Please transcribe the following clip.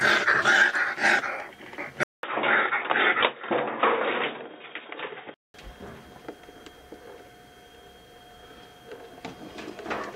(no speech)